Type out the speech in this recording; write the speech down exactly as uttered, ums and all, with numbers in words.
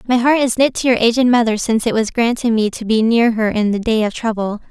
My heart is knit to your aged mother, since it was granted me to be near her in the day of trouble.